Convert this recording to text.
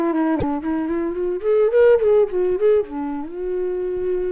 (no speech)